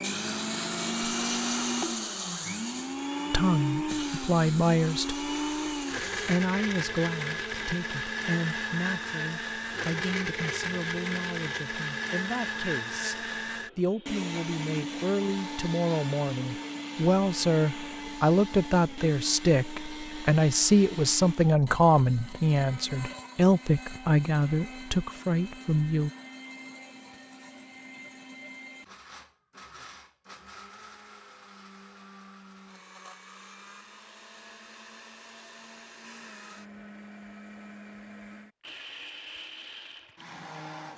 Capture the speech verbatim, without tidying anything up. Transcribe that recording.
tongue, replied Byers, and I was glad to take it, and, naturally, I gained a considerable knowledge of him. In that case, the opening will be made early to-morrow morning. Well, sir, I looked at that there stick, and I see it was something uncommon, he answered. Elphick, I gather, took fright from you.